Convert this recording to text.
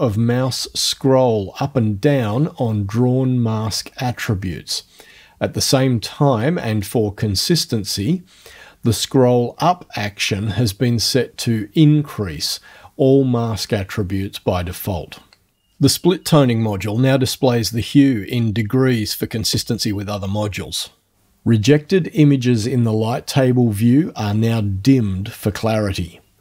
of mouse scroll up and down on drawn mask attributes. At the same time, and for consistency, the scroll up action has been set to increase all mask attributes by default. The split toning module now displays the hue in degrees for consistency with other modules. Rejected images in the light table view are now dimmed for clarity.